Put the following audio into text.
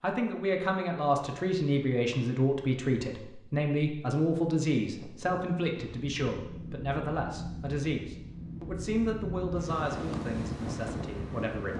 I think that we are coming at last to treat inebriation as it ought to be treated, namely as an awful disease, self-inflicted to be sure, but nevertheless a disease. It would seem that the will desires all things of necessity, whatever it